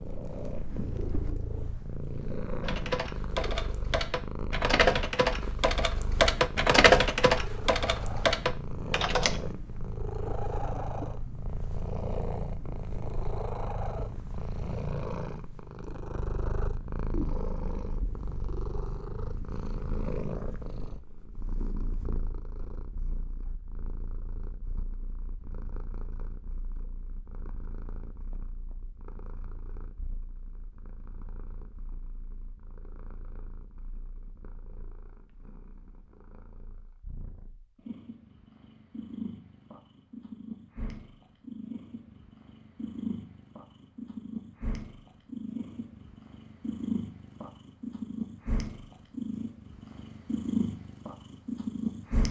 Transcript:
(no speech)